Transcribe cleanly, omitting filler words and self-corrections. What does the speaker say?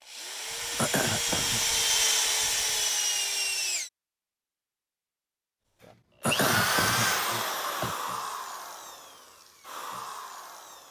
(no speech)